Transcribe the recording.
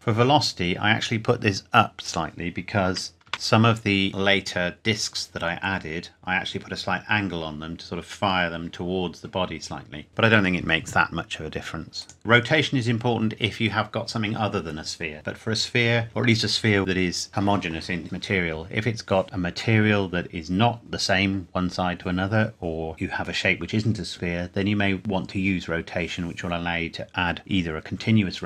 For velocity, I actually put this up slightly because some of the later discs that I added, I actually put a slight angle on them to sort of fire them towards the body slightly. But I don't think it makes that much of a difference. Rotation is important if you have got something other than a sphere. But for a sphere, or at least a sphere that is homogeneous in material, if it's got a material that is not the same one side to another, or you have a shape which isn't a sphere, then you may want to use rotation, which will allow you to add either a continuous